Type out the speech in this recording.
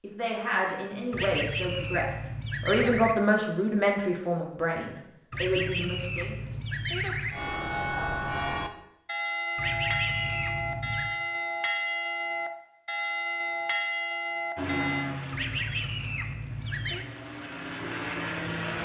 if they had in any way so progressed, or even got the most rudimentary form of brain, they would be the most dangerous.